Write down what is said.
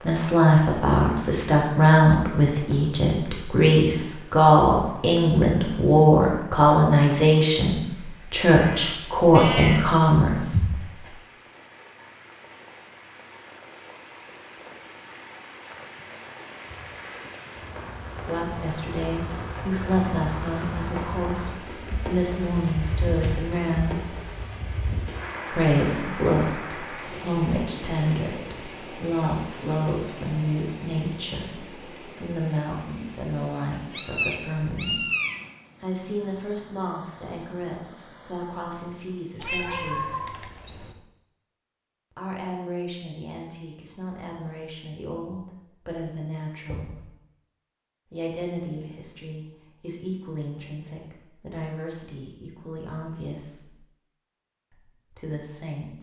This life of ours is stuck round with Egypt, Greece, Gaul, England, war, colonization, church, court, and commerce. Slept yesterday, you slept last night like a corpse, and this morning stood and ran. Praises looked, homage tendered, love flows from mute nature, in the mountains and the lights of the firmament. I've seen the first moths to anchorets, without crossing seas or centuries. Our admiration of the antique is not admiration of the old, but of the natural. The identity of history is equally intrinsic, the diversity equally obvious. To the saints,